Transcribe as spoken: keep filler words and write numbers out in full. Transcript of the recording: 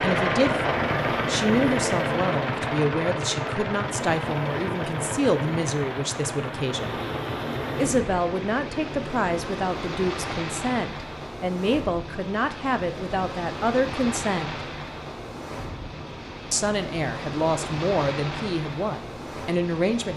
and if it did fall, she knew herself well enough to be aware that she could not stifle nor even conceal the misery which this would occasion. Isabel would not take the prize without the Duke's consent, and Mabel could not have it without that other consent. Son and heir had lost more than he had won, and an arrangement